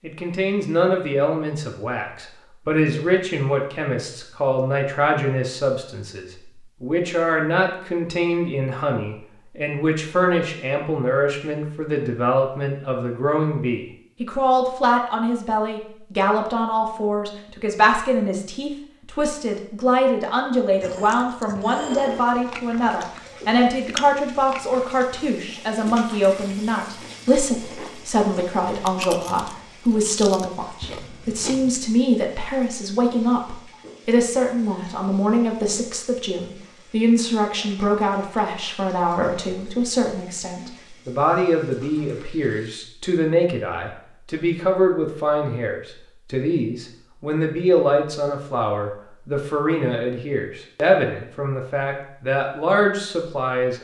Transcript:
It contains none of the elements of wax, but is rich in what chemists call nitrogenous substances, which are not contained in honey, and which furnish ample nourishment for the development of the growing bee. He crawled flat on his belly, galloped on all fours, took his basket in his teeth, twisted, glided, undulated, wound from one dead body to another, and emptied the cartridge box or cartouche as a monkey opens a nut. "Listen," suddenly cried Enjolras, who was still on the watch. "It seems to me that Paris is waking up." It is certain that, on the morning of the 6th of June, the insurrection broke out afresh for an hour or two, to a certain extent. The body of the bee appears, to the naked eye, to be covered with fine hairs. To these, when the bee alights on a flower, the farina adheres, evident from the fact that large supplies